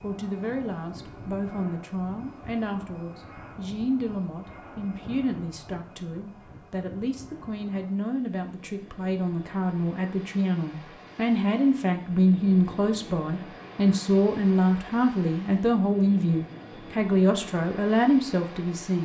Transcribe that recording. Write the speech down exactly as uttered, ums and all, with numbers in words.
for to the very last, both on the trial and afterwards, Jeanne de Lamotte impudently stuck to it that at least the Queen had known about the trick played on the Cardinal at the Trianon, and had in fact been hidden close by, and saw and laughed heartily at the whole interview. Cagliostro allowed himself to be seen